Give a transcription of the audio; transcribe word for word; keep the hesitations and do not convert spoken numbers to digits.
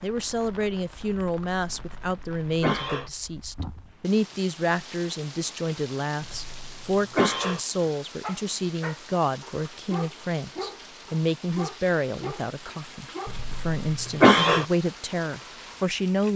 They were celebrating a funeral mass without the remains of the deceased. Beneath these rafters and disjointed laths, four Christian souls were interceding with God for a king of France, and making his burial without a coffin. For an instant, under the weight of terror, for she no